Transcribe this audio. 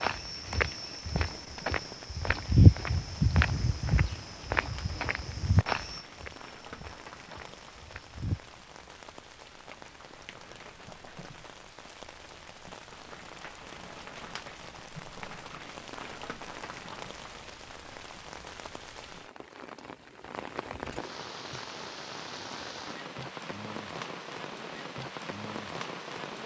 (no speech)